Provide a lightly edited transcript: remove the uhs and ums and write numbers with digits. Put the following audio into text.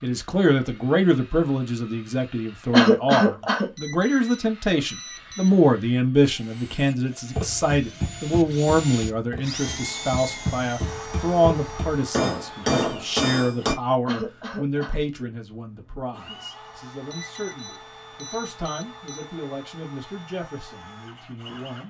It is clear that the greater the privileges of the executive authority are, the greater is the temptation, the more the ambition of the candidates is excited, the more warmly are their interests espoused by a throng of partisans who hope to share the power when their patron has won the prize. This is of uncertainty. The first time was at the election of Mr. Jefferson in 1801.